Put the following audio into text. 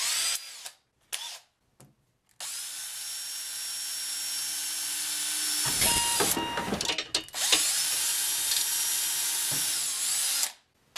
(no speech)